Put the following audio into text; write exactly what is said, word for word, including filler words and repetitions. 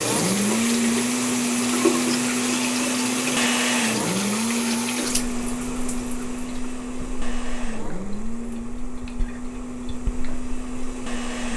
(no speech)